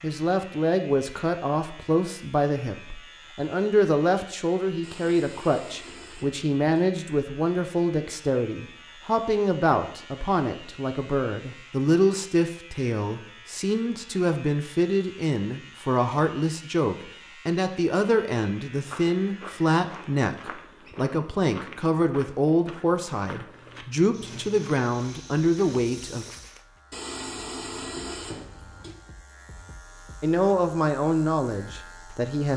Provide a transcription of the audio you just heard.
His left leg was cut off close by the hip, and under the left shoulder he carried a crutch, which he managed with wonderful dexterity, hopping about upon it like a bird. The little stiff tail seemed to have been fitted in for a heartless joke, and at the other end the thin, flat neck, like a plank covered with old horsehide, drooped to the ground under the weight of... I know of my own knowledge that he has